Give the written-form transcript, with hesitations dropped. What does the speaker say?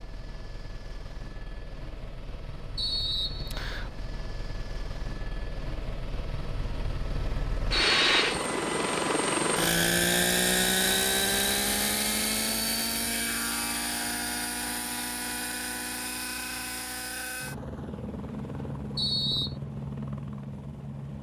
(no speech)